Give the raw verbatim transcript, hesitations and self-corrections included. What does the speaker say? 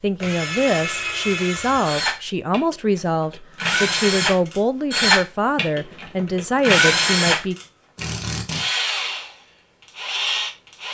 Thinking of this, she resolved, she almost resolved, that she would go boldly to her father, and desire that she might be